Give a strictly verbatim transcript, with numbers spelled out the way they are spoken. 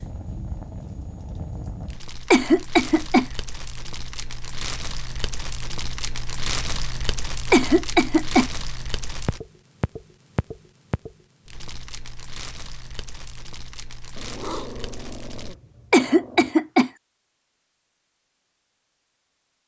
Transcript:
(no speech)